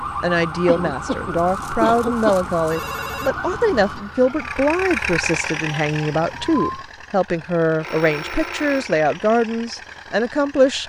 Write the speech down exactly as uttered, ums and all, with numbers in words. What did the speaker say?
An ideal master, dark, proud, and melancholy. But oddly enough, Gilbert Blythe persisted in hanging about too, helping her arrange pictures, lay out gardens, and accomplish